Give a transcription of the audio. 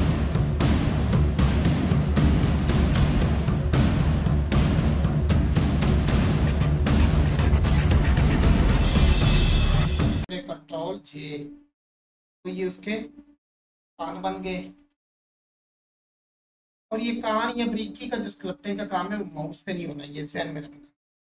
Control जे, तो ये उसके कान बन गए। और ये कान, ये बरीकी का जो स्क्रिप्टिंग का काम है वो माउस से नहीं होना, ये ध्यान में रखना।